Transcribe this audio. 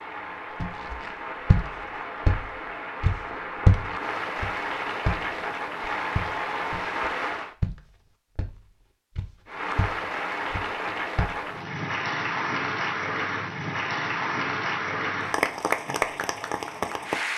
(no speech)